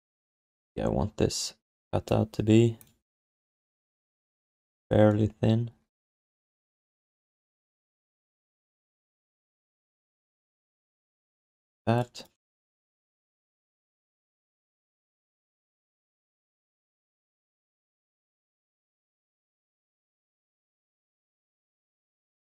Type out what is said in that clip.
I want this cutout to be fairly thin. That.